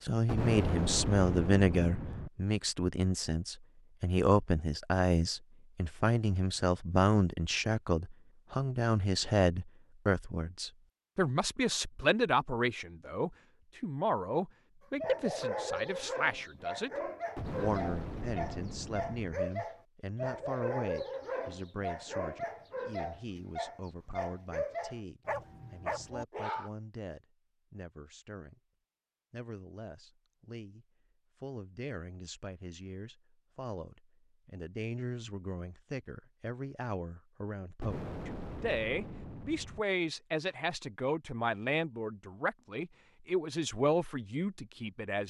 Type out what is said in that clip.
So he made him smell the vinegar mixed with incense, and he opened his eyes, and finding himself bound and shackled, hung down his head earthwards. There must be a splendid operation, though. Tomorrow, magnificent sight of Slasher, does it? Warner of Pennington slept near him, and not far away was a brave soldier. Even he was overpowered by fatigue, and he slept like one dead, never stirring. Nevertheless, Lee, full of daring despite his years, followed, and the dangers were growing thicker every hour around Pocock. Today, leastways as it has to go to my landlord directly, it was as well for you to keep it as